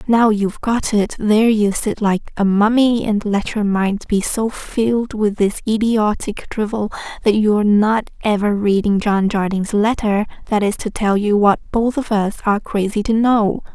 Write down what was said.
Now you've got it. There you sit like a mummy and let your mind be so filled with this idiotic drivel that you're not ever reading John Jarding's letter that is to tell you what both of us are crazy to know.